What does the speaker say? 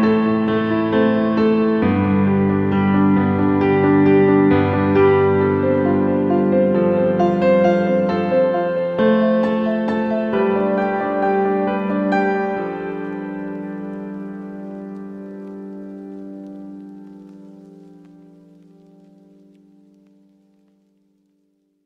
(no speech)